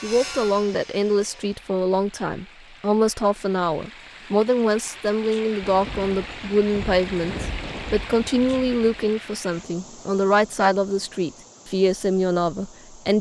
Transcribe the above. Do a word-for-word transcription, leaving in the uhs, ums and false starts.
We walked along that endless street for a long time, almost half an hour, more than once stumbling in the dark on the wooden pavement, but continually looking for something on the right side of the street, via Semyonova, and